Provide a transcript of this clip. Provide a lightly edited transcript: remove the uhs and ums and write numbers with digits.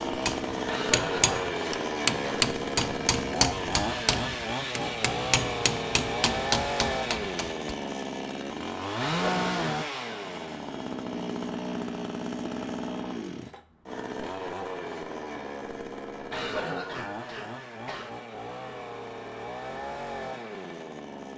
(no speech)